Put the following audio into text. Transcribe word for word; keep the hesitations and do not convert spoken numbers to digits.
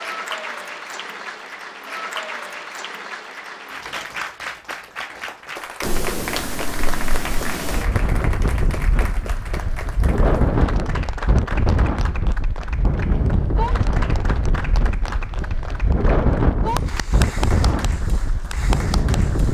(no speech)